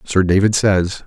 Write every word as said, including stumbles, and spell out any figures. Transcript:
Sir David says,